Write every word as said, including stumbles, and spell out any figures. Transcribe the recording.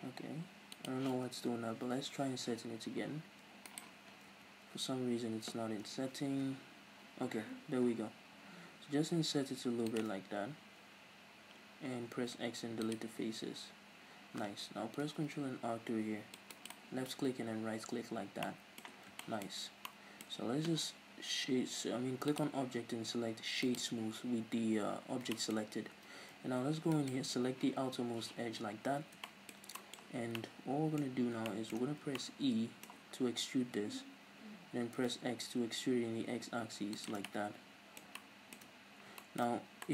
Okay, I don't know what's doing that, but let's try and setting it again. For some reason it's not in setting. Okay, there we go. So just insert it a little bit like that, and press X and delete the faces. Nice. Now press Control and R through here, left click and then right click like that. Nice. So let's just shade, I mean click on object and select shade smooth with the uh, object selected. And now let's go in here, select the outermost edge like that, and all we're going to do now is we're going to press E to extrude this, then press X to extrude in the X axis like that. Now